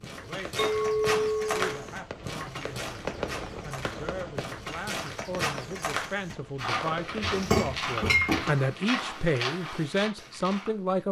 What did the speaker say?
Wait. See what happens and observe that the class is organized with expansible devices and software, and that each page presents something like a